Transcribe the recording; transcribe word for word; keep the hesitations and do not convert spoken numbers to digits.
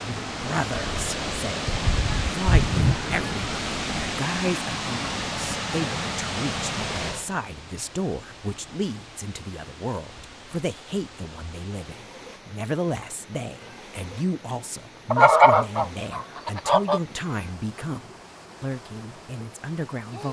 Brothers, said fight with everything. Guys and uncles, they want to reach the other side of this door, which leads into the other world, for they hate the one they live in. Nevertheless, they, and you also, must remain there until your time be come, lurking in its underground vault.